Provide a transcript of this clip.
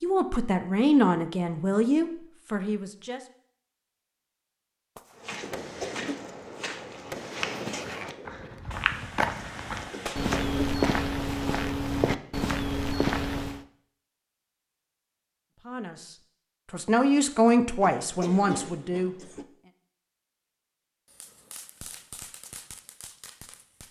You won't put that rain on again, will you? For he was just... upon us. 'Twas no use going twice when once would do.